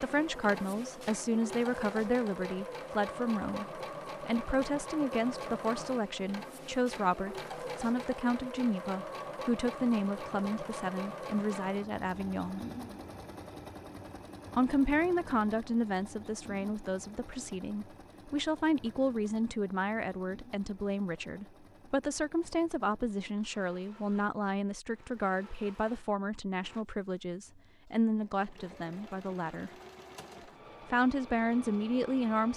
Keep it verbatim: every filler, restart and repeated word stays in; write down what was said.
The French cardinals, as soon as they recovered their liberty, fled from Rome, and protesting against the forced election, chose Robert, son of the Count of Geneva, who took the name of Clement the Seventh and resided at Avignon. On comparing the conduct and events of this reign with those of the preceding, we shall find equal reason to admire Edward and to blame Richard, but the circumstance of opposition surely will not lie in the strict regard paid by the former to national privileges, and the neglect of them by the latter. Found his barons immediately in armed